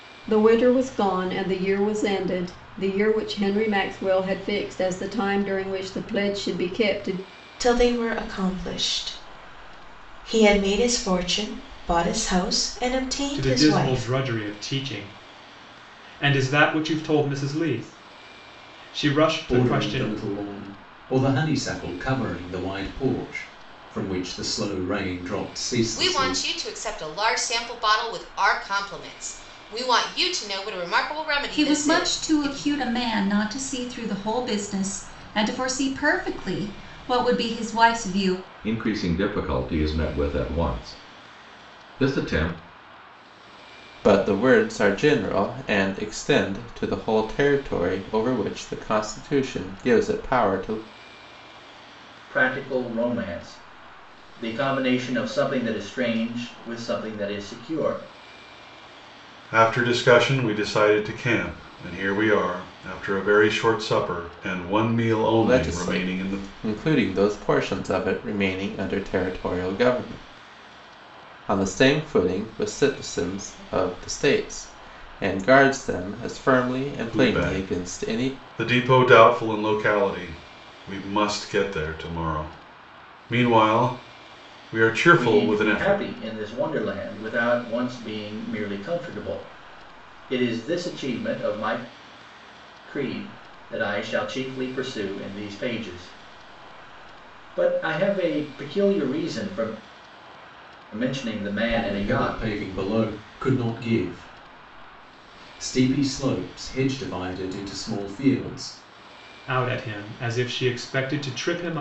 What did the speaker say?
The winter was gone and the year was ended, the year which Henry Maxwell had fixed as the time during which the pledge should be kept till they were accomplished. He had made his fortune, bought his house, and obtained his wife. To the dismal drudgery of teaching. And is that what you've told Mrs. Leith? She rushed to the question. The little lawn, or the honeysuckle covering the wide porch, from which the slow rain dropped ceaselessly. We want you to accept a large sample bottle with our compliments. We want you to know what a remarkable remedy this is. He was much too acute a man not to see through the whole business and to foresee perfectly what would be his wife's view. Increasing difficulty is met with at once. This attempt. But the words are general and extend to the whole territory over which the Constitution gives it power to. Practical romance. The combination of something that is strange with something that is secure. After discussion, we decided to camp, and here we are, after a very short supper, and one meal only remaining in the... including those portions of it remaining under territorial government, on the same footing with citizens of the states, and guards them as firmly and plainly against any... The depot doubtful in locality. We must get there tomorrow. Meanwhile, we are cheerful with an effort. Happy in this wonderland without once being merely comfortable. It is this achievement of my creed that I shall chiefly pursue in these pages. But I have a peculiar reason for mentioning the man in a yacht. Paving below could not give. Steepy slopes, hedge divided into small fields. Out at him as if she expected to trip him